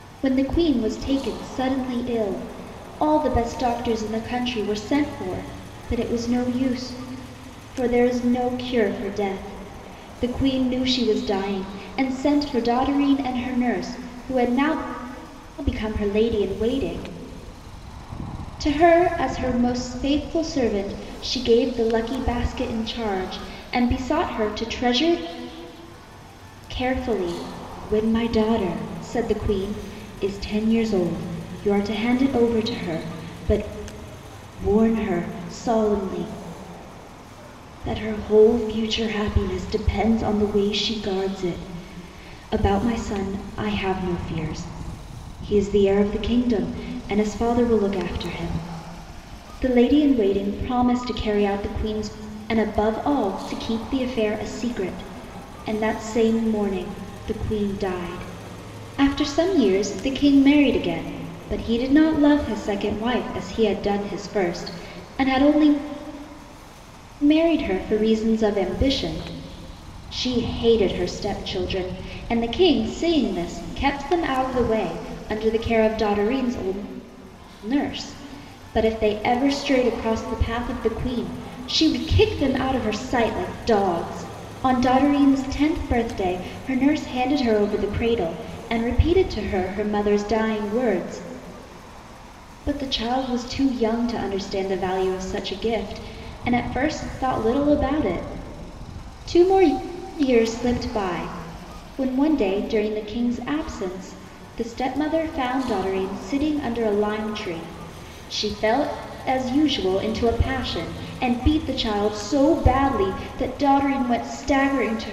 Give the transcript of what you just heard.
When the queen was taken suddenly ill, all the best doctors in the country were sent for, but it was no use, for there is no cure for death. The queen knew she was dying, and sent for Dotterine and her nurse, who had now become her lady-in-waiting. To her, as her most faithful servant, she gave the lucky basket in charge, and besought her to treasure carefully. "When my daughter," said the queen, "is 10 years old, you are to hand it over to her, but warn her solemnly that her whole future happiness depends on the way she guards it. About my son, I have no fears. He is the heir of the kingdom, and his father will look after him." The lady-in-waiting promised to carry out the queen's, and above all, to keep the affair a secret, and that same morning the queen died. After some years, the king married again, but he did not love his second wife as he had done his first, and had only married her for reasons of ambition. She hated her stepchildren, and the king, seeing this, kept them out of the way under the care of Dotterine's old nurse. But if they ever strayed across the path of the queen, she would kick them out of her sight like dogs. On Dotterine's 10th birthday, her nurse handed her over the cradle and repeated to her her mother's dying words. But the child was too young to understand the value of such a gift, and at first thought little about it. 2 more years slipped by, when one day, during the king's absence, the stepmother found Dotterine sitting under a lime tree. She fell, as usual, into a passion, and beat the child so badly that Dotterine went staggering to